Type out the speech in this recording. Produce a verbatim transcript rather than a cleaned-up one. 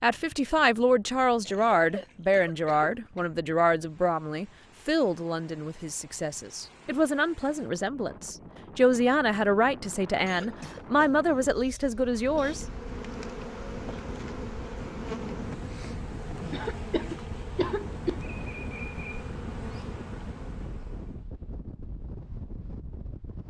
At fifty-five, Lord Charles Gerard, Baron Gerard, one of the Gerards of Bromley, filled London with his successes. It was an unpleasant resemblance. Josiana had a right to say to Anne, "My mother was at least as good as yours."